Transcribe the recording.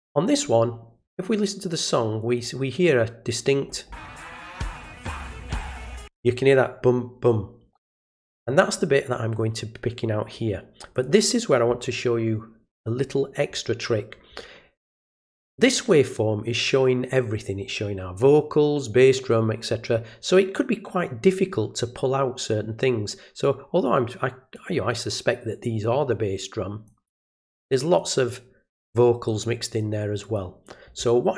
On this one, if we listen to the song, we hear a distinct, you can hear that bum bum. And that's the bit that I'm going to be picking out here. But this is where I want to show you a little extra trick. This waveform is showing everything. It's showing our vocals, bass drum, etc. So it could be quite difficult to pull out certain things. So although I suspect that these are the bass drum, there's lots of vocals mixed in there as well. So what